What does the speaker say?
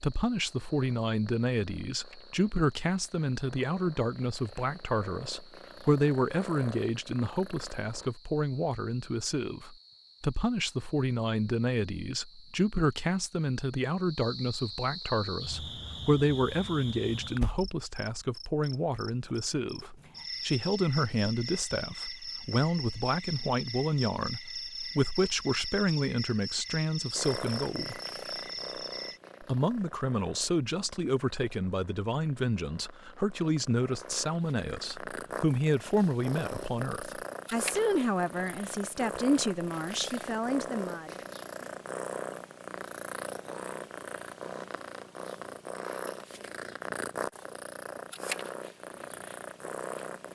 To punish the 49 Danaides, Jupiter cast them into the outer darkness of Black Tartarus, where they were ever engaged in the hopeless task of pouring water into a sieve. To punish the 49 Danaides, Jupiter cast them into the outer darkness of Black Tartarus, where they were ever engaged in the hopeless task of pouring water into a sieve. She held in her hand a distaff, wound with black and white woolen yarn, with which were sparingly intermixed strands of silk and gold. Among the criminals so justly overtaken by the divine vengeance, Hercules noticed Salmoneus, whom he had formerly met upon earth. As soon, however, as he stepped into the marsh, he fell into the mud.